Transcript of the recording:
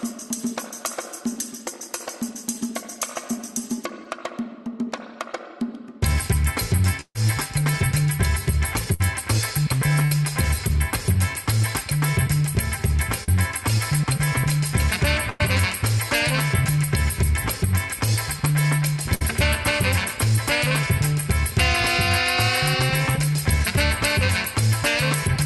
(no speech)